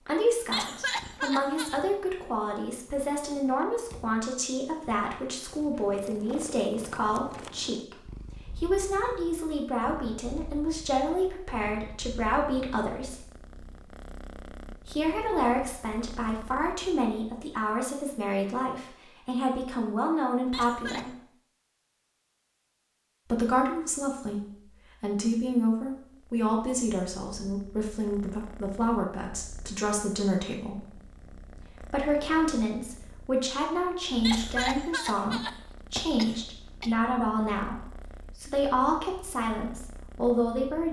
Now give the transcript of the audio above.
Underscott, among his other good qualities, possessed an enormous quantity of that which schoolboys in these days call cheek. He was not easily browbeaten, and was generally prepared to browbeat others. Here had Alaric spent by far too many of the hours of his married life, and had become well known and popular. But the garden was lovely, and tea being over, we all busied ourselves in riffling the flower beds to dress the dinner table. But her countenance, which had not changed during her song, changed not at all now, so they all kept silence, although they were